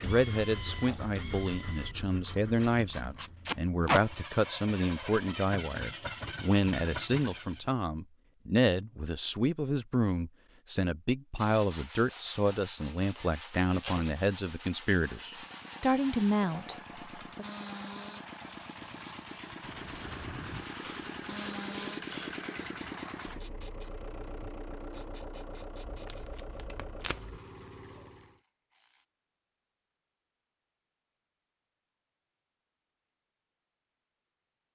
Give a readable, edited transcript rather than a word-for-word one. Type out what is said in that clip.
The red-headed, squint-eyed bully and his chums had their knives out and were about to cut some of the important guy wires, when, at a signal from Tom, Ned, with a sweep of his broom, sent a big pile of the dirt, sawdust, and lampblack down upon the heads of the conspirators. Starting to mount.